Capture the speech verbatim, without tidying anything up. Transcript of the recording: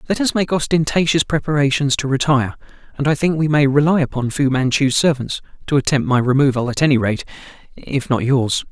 Let us make ostentatious preparations to retire, and I think we may rely upon Fu Manchu's servants to attempt my removal at any rate, if not yours.